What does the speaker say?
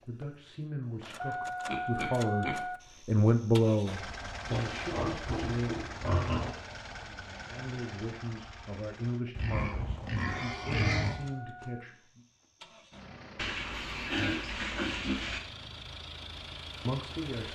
The Dutch seamen were struck with horror and went below, while shots handled weapons of our English towers, and seemed to catch amongst the